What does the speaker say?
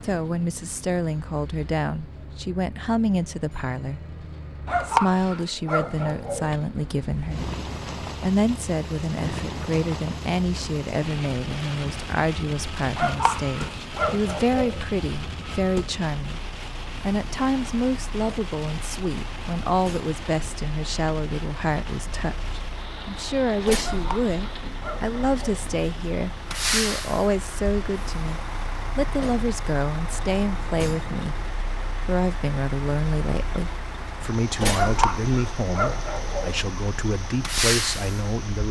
So when Mrs. Sterling called her down, she went humming into the parlor, smiled as she read the note silently given her, and then said with an effort greater than any she had ever made in her most arduous part on the stage. He was very pretty, very charming, and at times most lovable and sweet when all that was best in her shallow little heart was touched. I'm sure I wish you would. I love to stay here. You were always so good to me. Let the lovers go and stay and play with me, for I've been rather lonely lately. For me tomorrow to bring me home, I shall go to a deep place I know in the